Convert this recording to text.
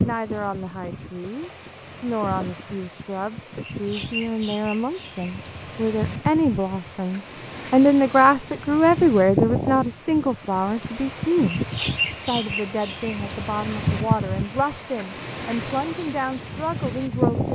neither on the high trees, nor on the few shrubs that grew here and there amongst them, were there any blossoms, and in the grass that grew everywhere there was not a single flower to be seen. He sighted the dead thing at the bottom of the water, and rushed in, and plunging down struggled and groped